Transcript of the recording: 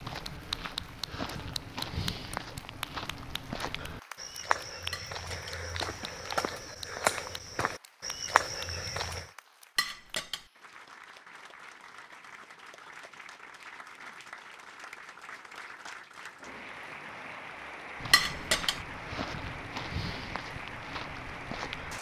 (no speech)